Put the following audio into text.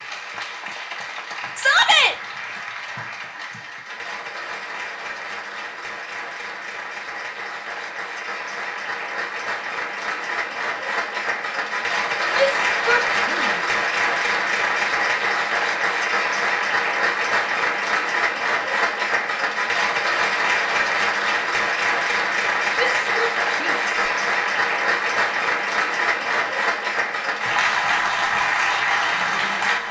Stop it!